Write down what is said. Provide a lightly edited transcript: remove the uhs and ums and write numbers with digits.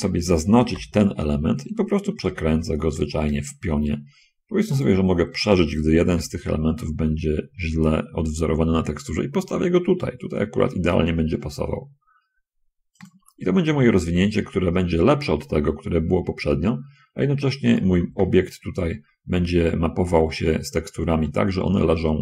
sobie zaznaczyć ten element i po prostu przekręcę go zwyczajnie w pionie. Powiedzmy sobie, że mogę przeżyć, gdy jeden z tych elementów będzie źle odwzorowany na teksturze i postawię go tutaj. Tutaj akurat idealnie będzie pasował. I to będzie moje rozwinięcie, które będzie lepsze od tego, które było poprzednio, a jednocześnie mój obiekt tutaj będzie mapował się z teksturami tak, że one leżą